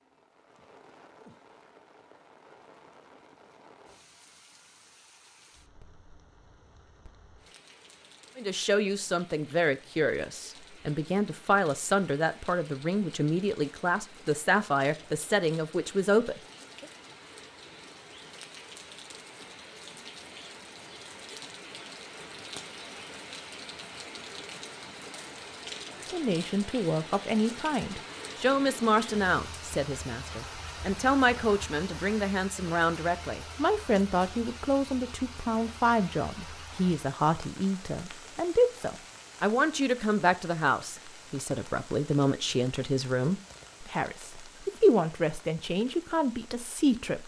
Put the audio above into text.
I'm going to show you something very curious, and began to file asunder that part of the ring which immediately clasped the sapphire, the setting of which was open. To work of any kind. "Show Miss Marston out," said his master, "and tell my coachman to bring the hansom round directly." My friend thought he would close on the £2.5 job. He is a hearty eater, and did so. "I want you to come back to the house," he said abruptly, the moment she entered his room. "Harris, if you want rest and change, you can't beat a sea trip.